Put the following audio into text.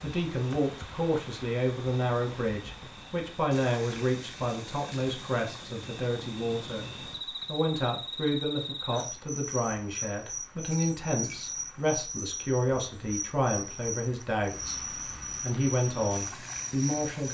The deacon walked cautiously over the narrow bridge, which by now was reached by the topmost crests of the dirty water, and went up through the little copse to the drying shed. But an intense, restless curiosity triumphed over his doubts, and he went on.